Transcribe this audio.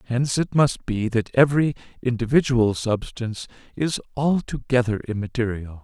Hence it must be that every individual substance is altogether immaterial.